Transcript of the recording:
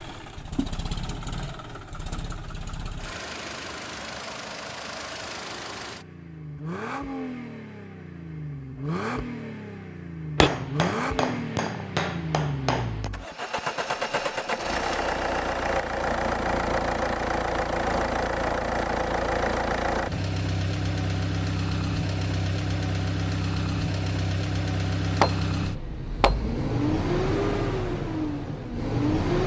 (no speech)